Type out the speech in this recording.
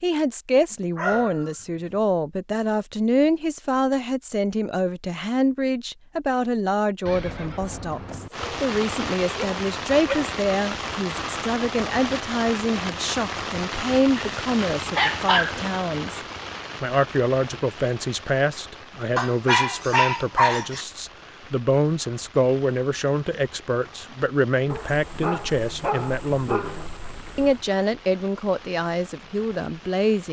He had scarcely worn the suit at all, but that afternoon his father had sent him over to Hanbridge about a large order from Bostock's. The recently established drapers there, whose extravagant advertising had shocked and pained the commerce of the Five Towns. My archaeological fancies passed. I had no visits from anthropologists. The bones and skull were never shown to experts, but remained packed in a chest in that lumber room. Looking at Janet, Edwin caught the eyes of Hilda blazing